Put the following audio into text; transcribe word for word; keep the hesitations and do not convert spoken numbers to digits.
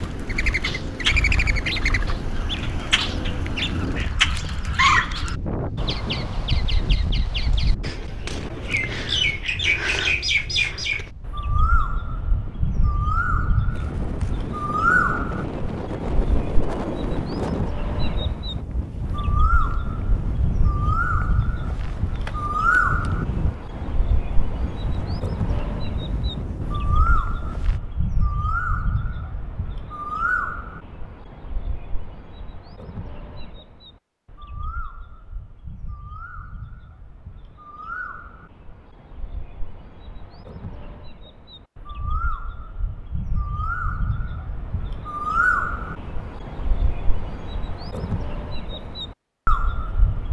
(no speech)